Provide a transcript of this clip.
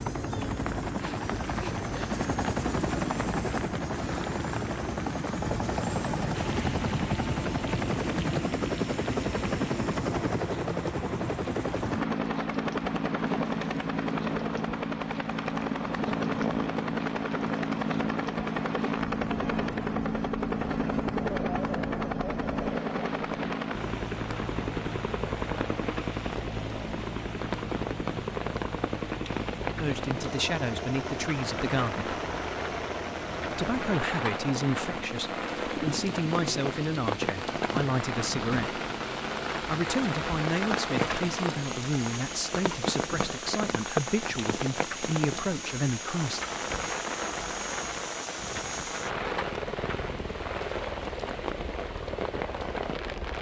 Merged into the shadows beneath the trees of the garden. Tobacco habit is infectious, and seating myself in an armchair, I lighted a cigarette. I returned to find Nayland Smith pacing about the room in that state of suppressed excitement habitual with him in the approach of any crisis.